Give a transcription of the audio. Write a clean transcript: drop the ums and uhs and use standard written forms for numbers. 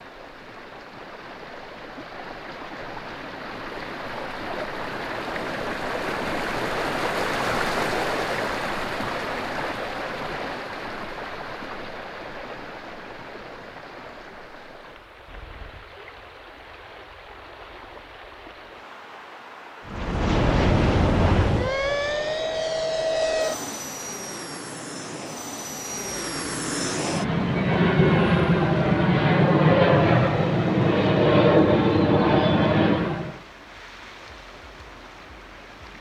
(no speech)